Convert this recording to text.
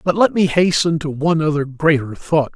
But let me hasten to one other greater thought.